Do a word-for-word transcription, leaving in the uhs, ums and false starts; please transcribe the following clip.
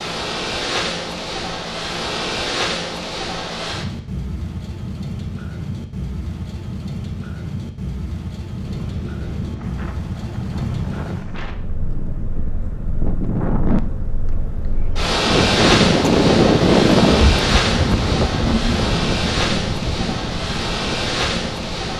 (no speech)